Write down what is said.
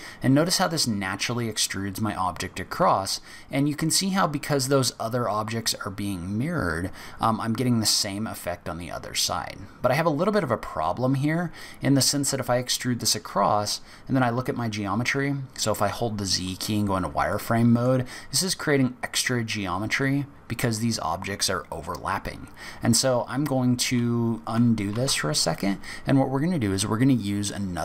And notice how this naturally extrudes my object across, and you can see how because those other objects are being mirrored, I'm getting the same effect on the other side. But I have a little bit of a problem here in the sense that if I extrude this across and then I look at my geometry, so if I hold the Z key and go into wireframe mode, this is creating extra geometry because these objects are overlapping. And so I'm going to undo this for a second, and what we're going to do is we're going to use another